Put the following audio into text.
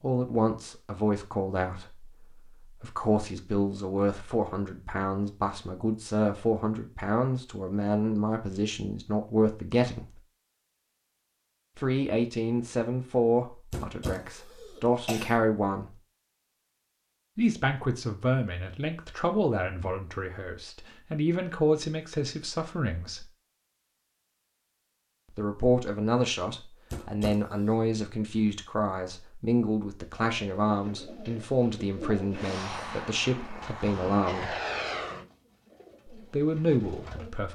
All at once a voice called out, "Of course his bills are worth £400, but, my good sir, £400 to a man in my position is not worth the getting." 3-18-7-4, muttered Rex. "Dot and carry 1. These banquets of vermin at length trouble our involuntary host, and even cause him excessive sufferings. The report of another shot, and then a noise of confused cries, mingled with the clashing of arms, informed the imprisoned men that the ship had been alarmed. They were noble and perfect.